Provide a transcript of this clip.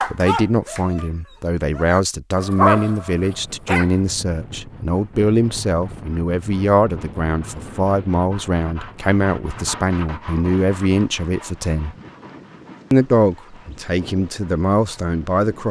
But they did not find him, though they roused a dozen men in the village to join in the search, and old Bill himself, who knew every yard of the ground for 5 miles round, came out with the spaniel, who knew every inch of it for 10. The dog and take him to the milestone by the cross.